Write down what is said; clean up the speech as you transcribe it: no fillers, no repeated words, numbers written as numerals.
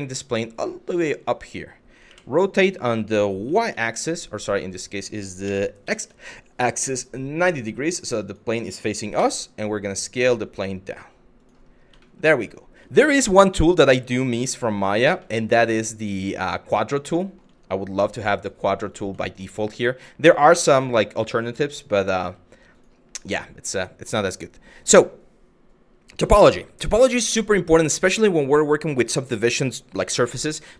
this plane all the way up here. Rotate on the y-axis, or sorry, in this case is the x-axis 90 degrees, so the plane is facing us, and we're gonna scale the plane down. There we go. There is one tool that I do miss from Maya, and that is the Quadro tool. I would love to have the Quadro tool by default here. There are some like alternatives, but yeah, it's not as good. So topology is super important, especially when we're working with subdivisions like surfaces,